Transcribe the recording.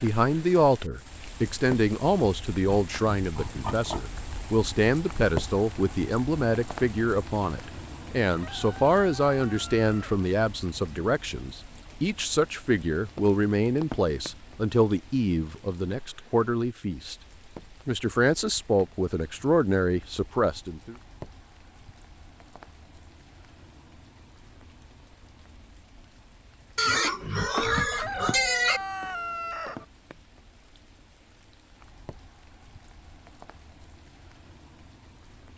Behind the altar, extending almost to the old shrine of the confessor, will stand the pedestal with the emblematic figure upon it, and, so far as I understand from the absence of directions, each such figure will remain in place until the eve of the next quarterly feast. Mr. Francis spoke with an extraordinary suppressed enthusiasm.